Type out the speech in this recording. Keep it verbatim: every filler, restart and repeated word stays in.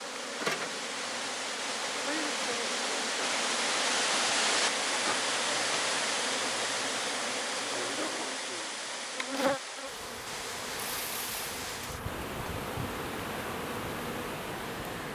(no speech)